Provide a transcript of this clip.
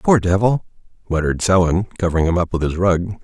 "Poor devil!" muttered Sellén, covering him up with his rug.